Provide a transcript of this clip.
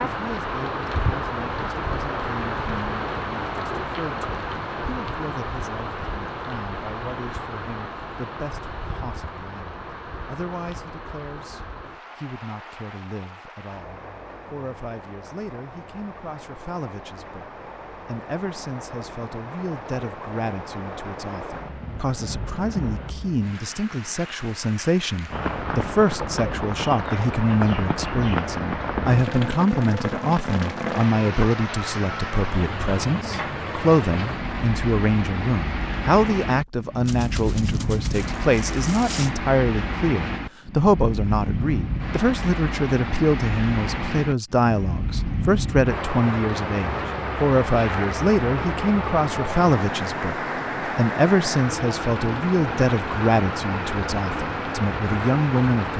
If he is able to calculate his present plane of human that we have just referred to, he will feel that his life has been crowned by what is for him the best possible end. Otherwise, he declares, he would not care to live at all. 4 or 5 years later, he came across Rafalovich's book, and ever since has felt a real debt of gratitude to its author. Caused a surprisingly keen and distinctly sexual sensation, the first sexual shock that he can remember experiencing. I have been complimented often on my ability to select appropriate presents, clothing, and to arrange a room. How the act of unnatural intercourse takes place is not entirely clear. The hobos are not agreed. The first literature that appealed to him was Plato's Dialogues, first read at 20 years of age. 4 or 5 years later, he came across Rafalovich's book, and ever since has felt a real debt of gratitude to its author. Intimate with a young woman of